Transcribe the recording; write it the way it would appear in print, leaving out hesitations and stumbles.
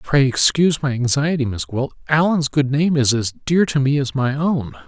"Pray excuse my anxiety, Miss Gwilt. Alan's good name is as dear to me as my own."